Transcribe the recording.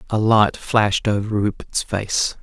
A light flashed over Rupert's face.